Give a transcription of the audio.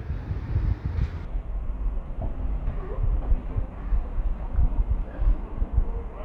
(no speech)